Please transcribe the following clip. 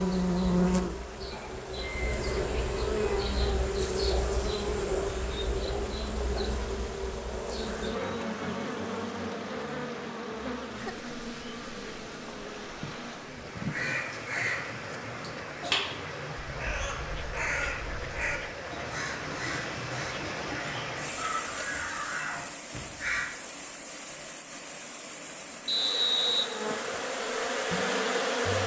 (no speech)